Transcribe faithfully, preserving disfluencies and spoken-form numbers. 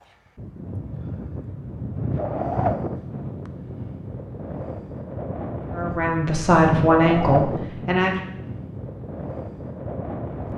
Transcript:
Around the side of one ankle, and I